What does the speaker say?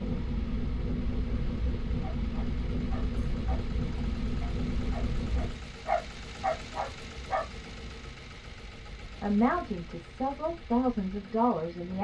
amounting to several thousands of dollars in the